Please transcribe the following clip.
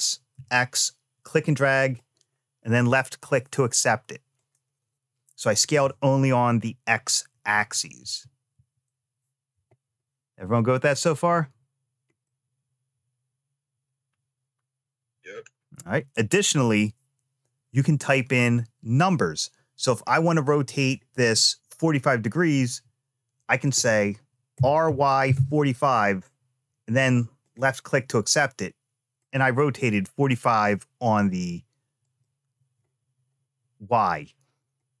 Shift X, click and drag, and then left click to accept it. So I scaled only on the X axes. Everyone go with that so far? Yep. All right. Additionally, you can type in numbers. So if I want to rotate this 45 degrees, I can say RY45 and then left click to accept it. And I rotated 45 on the Y.